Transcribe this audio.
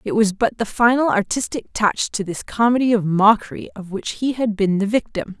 It was but the final artistic touch to this comedy of mockery of which he had been the victim.